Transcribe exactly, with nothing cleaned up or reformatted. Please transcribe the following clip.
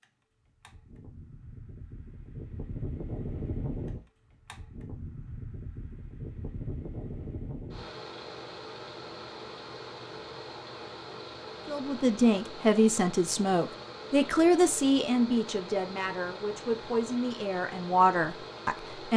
Filled with the dank, heavy scented smoke, they clear the sea and beach of dead matter, which would poison the air and water.